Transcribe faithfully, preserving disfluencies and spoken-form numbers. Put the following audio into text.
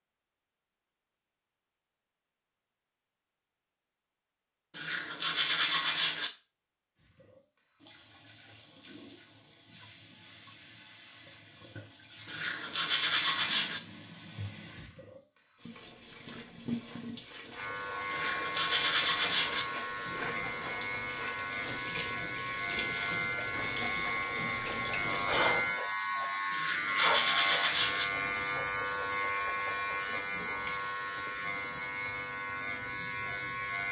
(no speech)